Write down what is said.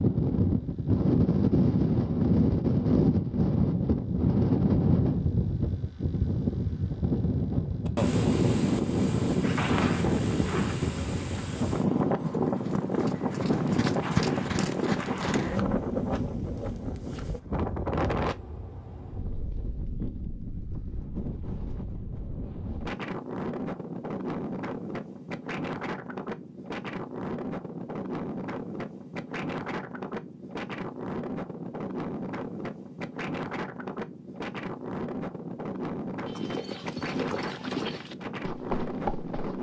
(no speech)